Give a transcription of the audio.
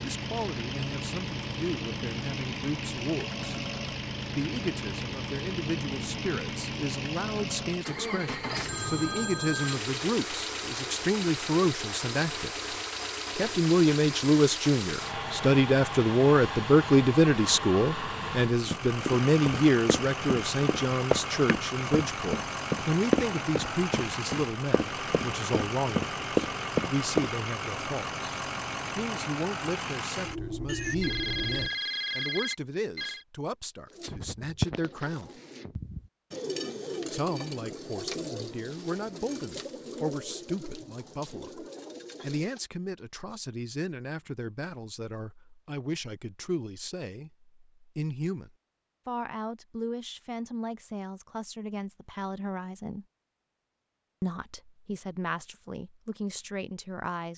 This quality may have something to do with their having groups' wars. The egotism of their individual spirits is loud, scant expression, so the egotism of the groups is extremely ferocious and active. Captain William H. Lewis, Jr. studied after the war at the Berkeley Divinity School and has been for many years rector of St. John's Church in Bridgeport. When we think of these preachers as little men, which is all wrong of course, we see they have their faults. Kings who won't lift their scepters must yield in the end, and the worst of it is to upstarts who snatch at their crown. Some, like horses and deer, were not bold enough, or were stupid like buffalo. And the ants commit atrocities in and after their battles that are, I wish I could truly say, inhuman. Far out, bluish, phantom-like sails clustered against the pallid horizon. "Not," he said masterfully, looking straight into her eyes